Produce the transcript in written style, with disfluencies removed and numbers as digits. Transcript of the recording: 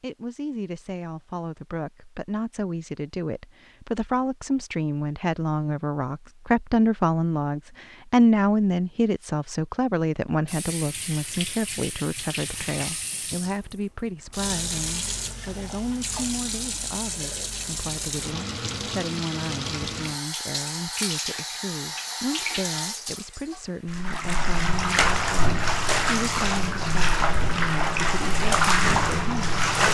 It was easy to say I'll follow the brook, but not so easy to do it, for the frolicsome stream went headlong over rocks, crept under fallen logs, and now and then hid itself so cleverly that one had to look and listen carefully to recover the trail. "You'll have to be pretty spry, then, for there's only 2 more days to August," replied the Wiggly, shutting one eye to look beyond the arrow and see if it was true. Once there, it was pretty certain that by following the rock he was finding the track, and he could easily find his way home.